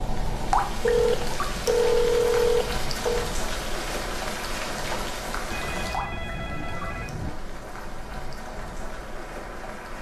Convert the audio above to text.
(no speech)